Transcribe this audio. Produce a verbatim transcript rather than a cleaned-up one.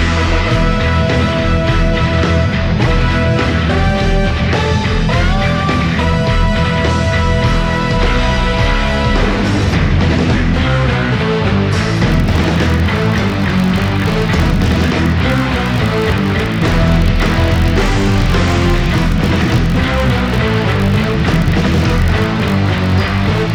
(no speech)